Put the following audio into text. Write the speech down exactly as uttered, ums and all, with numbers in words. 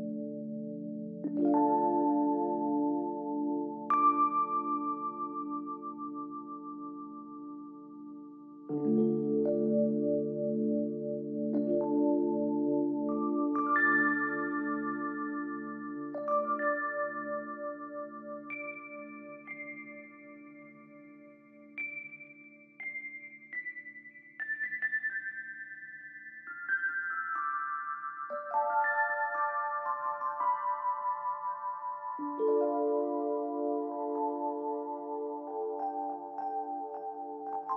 (no speech)